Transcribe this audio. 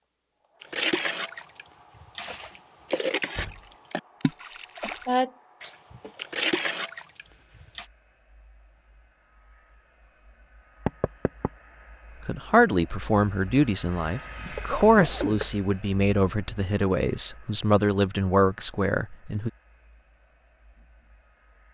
But could hardly perform her duties in life, of course Lucy would be made over to the Hittaways, whose mother lived in Warwick Square, and who